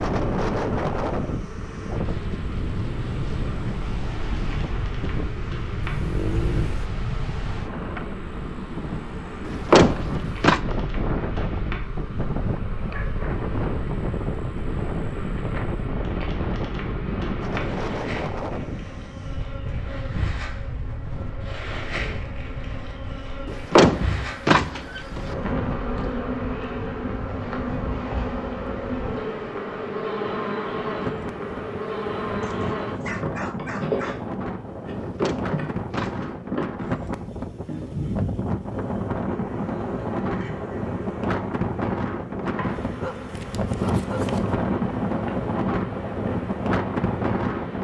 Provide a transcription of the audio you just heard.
(no speech)